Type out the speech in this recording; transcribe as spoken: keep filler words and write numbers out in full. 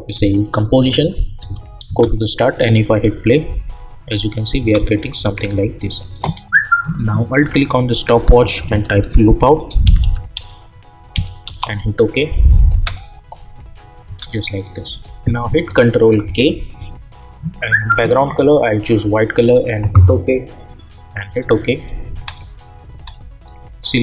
we say in composition, go to the start, and if I hit play, as you can see we are getting something like this. Now I'll click on the stopwatch and type loop out and hit OK, just like this. Now hit Control K, and background color I'll choose white color and hit OK and hit OK.